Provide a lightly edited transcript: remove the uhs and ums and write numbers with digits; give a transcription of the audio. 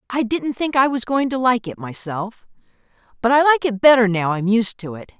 I didn't think I was going to like it myself. But I like it better now I'm used to it.